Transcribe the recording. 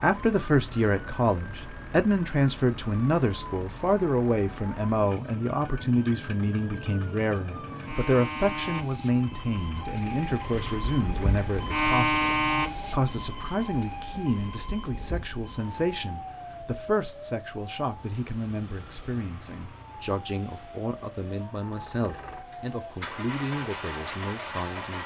After the first year at college, Edmund transferred to another school farther away from MO, and the opportunities for meeting became rarer, but their affection was maintained and the intercourse resumed whenever it was possible. Caused a surprisingly keen and distinctly sexual sensation, the first sexual shock that he can remember experiencing. Judging of all other men by myself, and of concluding that there was no science in